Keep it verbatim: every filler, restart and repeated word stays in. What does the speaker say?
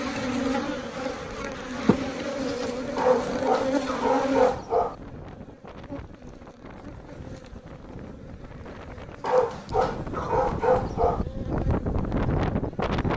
(no speech)